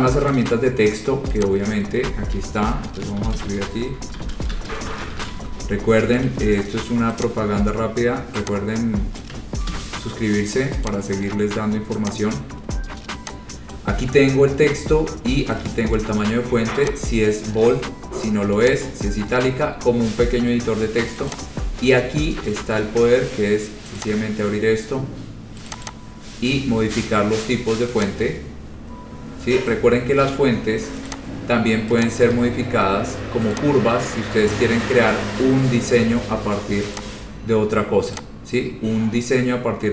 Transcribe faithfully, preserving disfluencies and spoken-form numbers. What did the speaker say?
Las herramientas de texto que obviamente aquí está, entonces vamos a escribir aquí. Recuerden, esto es una propaganda rápida, recuerden suscribirse para seguirles dando información. Aquí tengo el texto y aquí tengo el tamaño de fuente, si es bold, si no lo es, si es itálica, como un pequeño editor de texto. Y aquí está el poder, que es sencillamente abrir esto y modificar los tipos de fuente. ¿Sí? Recuerden que las fuentes también pueden ser modificadas como curvas si ustedes quieren crear un diseño a partir de otra cosa, ¿sí? Un diseño a partir